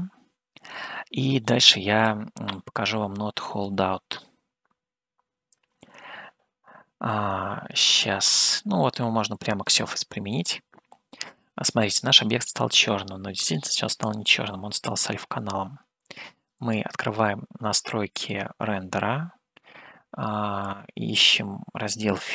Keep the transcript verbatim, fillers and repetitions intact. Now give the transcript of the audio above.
И дальше я покажу вам not holdout. А, сейчас, ну вот его можно прямо к surface применить. Смотрите, наш объект стал черным, но действительно он стал не черным, он стал self-каналом. Мы открываем настройки рендера, а, ищем раздел